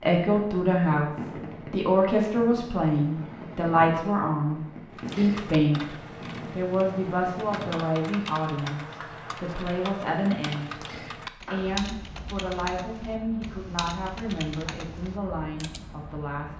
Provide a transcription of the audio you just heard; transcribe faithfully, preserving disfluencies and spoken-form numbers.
echoed through the house. The orchestra was playing, the lights were on. In Spain, there was the bustle of the rising audience. The play was at an end, and for the life of him he could not have remembered a single line of the last